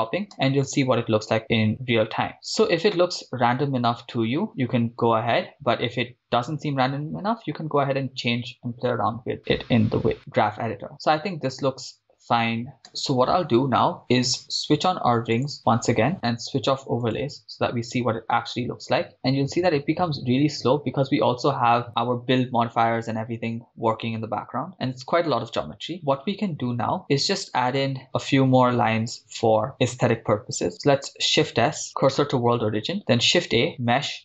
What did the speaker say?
shopping, and you'll see what it looks like in real time. So if it looks random enough to you, you can go ahead, but if it doesn't seem random enough, you can go ahead and change and play around with it in the graph editor. So I think this looks fine. So what I'll do now is switch on our rings once again and switch off overlays so that we see what it actually looks like. And you'll see that it becomes really slow because we also have our build modifiers and everything working in the background. And it's quite a lot of geometry. What we can do now is just add in a few more lines for aesthetic purposes. So let's Shift S, cursor to world origin, then Shift A, mesh,